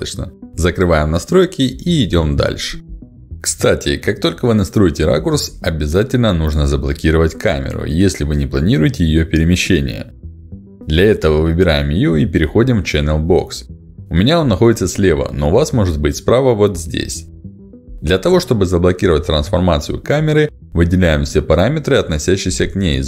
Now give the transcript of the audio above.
Закрываем настройки и идем дальше. Кстати, как только вы настроите ракурс, обязательно нужно заблокировать камеру, если вы не планируете ее перемещение. Для этого выбираем ее и переходим в Channel Box. У меня он находится слева, но у вас может быть справа вот здесь. Для того, чтобы заблокировать трансформацию камеры, выделяем все параметры, относящиеся к ней,